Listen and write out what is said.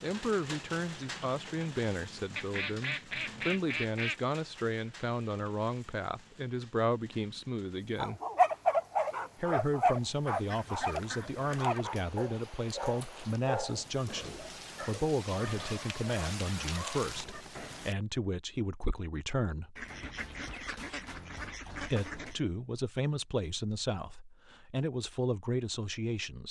"Emperor returns the Austrian banner," said Philodin. "Friendly banner's gone astray and found on a wrong path," and his brow became smooth again. Harry heard from some of the officers that the army was gathered at a place called Manassas Junction, where Beauregard had taken command on June 1st, and to which he would quickly return. It, too, was a famous place in the South, and it was full of great associations.